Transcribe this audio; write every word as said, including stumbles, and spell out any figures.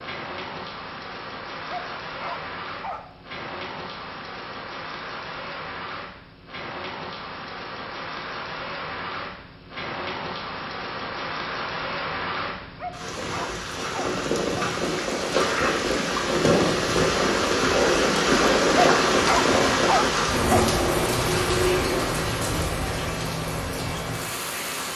(no speech)